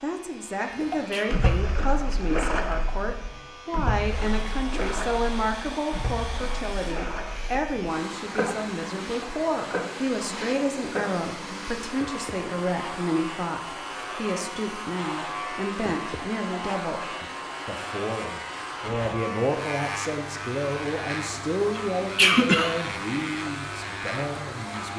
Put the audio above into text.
That's exactly the very thing that puzzles me, said Harcourt. Why, in a country so remarkable for fertility, everyone should be so miserably poor. He was straight as an arrow, pretentiously erect when he thought. He is stooped now, and bent nearly double. Before, where the immortal accents glow, and still the eloquent air breathes, burns